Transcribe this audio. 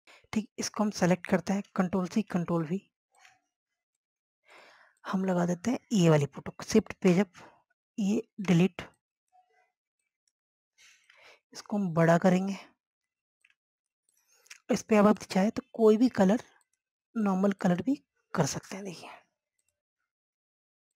ठीक, इसको हम सेलेक्ट करते हैं, Ctrl+C Ctrl+V, हम लगा देते हैं ये वाली फोटो, शिफ्ट पेज अप, ये डिलीट, इसको हम बड़ा करेंगे। इस पे अब आप चाहे तो कोई भी कलर, नॉर्मल कलर भी कर सकते हैं। देखिए